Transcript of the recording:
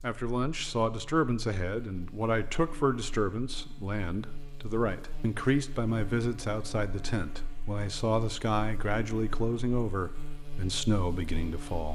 After lunch, saw a disturbance ahead and what I took for a disturbance, land, to the right. Increased by my visits outside the tent, when I saw the sky gradually closing over and snow beginning to fall.